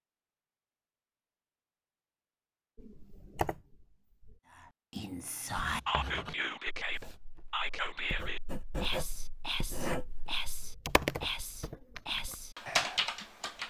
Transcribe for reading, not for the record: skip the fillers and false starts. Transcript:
Inside. On you became. I go near it. S.